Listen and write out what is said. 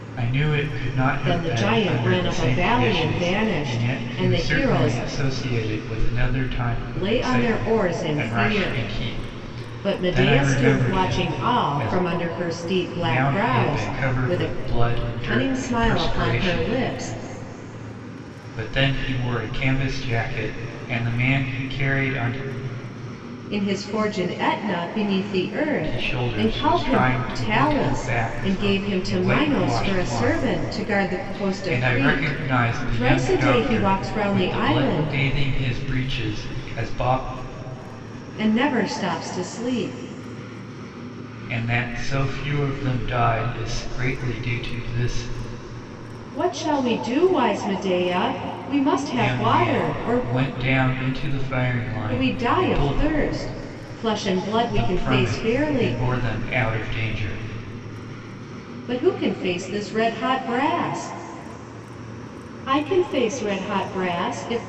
I knew it could not have been. Then the giant ran up a valley and vanished, and the heroes, associated with another time, lay on their oars in fear. But Medea stood watching all from under her steep black brows, with a cunning smile upon her lips. But then he wore a canvas jacket, and the man he carried in his forge in Etna beneath the earth, and called him Talus, and gave him to Minos for a servant to guard the coast of Crete. Thrice a day he walks round the island, bathing his breeches as Bob, and never stops to sleep. And that so few of them died is greatly due to this. What shall we do, wise Medea? We must have water, or went down into the firing line. We die of thirst. Flesh and blood we can face fairly, and bore them out of danger. But who can face this red-hot brass? I can face red-hot brass if